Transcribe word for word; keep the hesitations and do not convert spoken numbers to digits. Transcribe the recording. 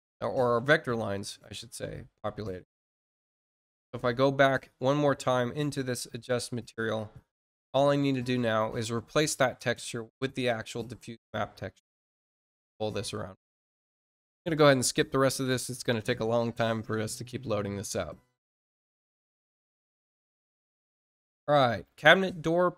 or vector lines, I should say, populated. So if I go back one more time into this adjust material, all I need to do now is replace that texture with the actual diffuse map texture. Pull this around. I'm going to go ahead and skip the rest of this. It's going to take a long time for us to keep loading this up. All right, cabinet door